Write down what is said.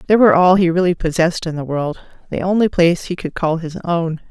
They were all he really possessed in the world, the only place he could call his own.